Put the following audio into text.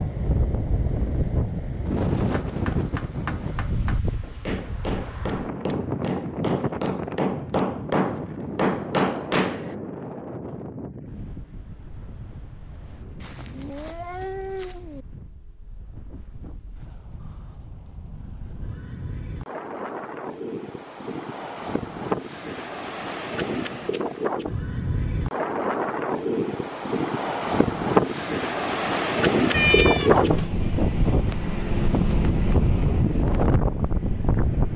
(no speech)